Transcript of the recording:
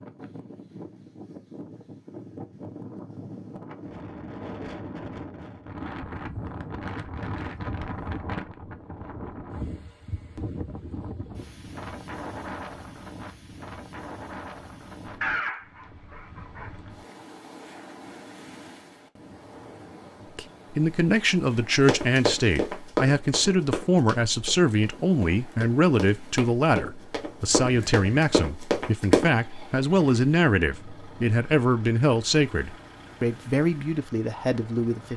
In the connection of the church and state, I have considered the former as subservient only and relative to the latter, a salutary maxim, if in fact, as well as in narrative, it had ever been held sacred. Draped very beautifully the head of Louis XV.